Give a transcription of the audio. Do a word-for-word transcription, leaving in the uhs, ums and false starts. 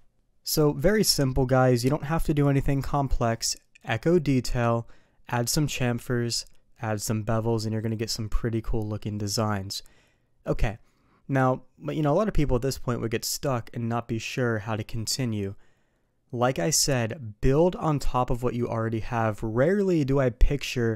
So very simple, guys. You don't have to do anything complex. Echo detail, add some chamfers, add some bevels, and you're going to get some pretty cool looking designs. Okay, now, you know, a lot of people at this point would get stuck and not be sure how to continue. Like I said, build on top of what you already have. Rarely do I picture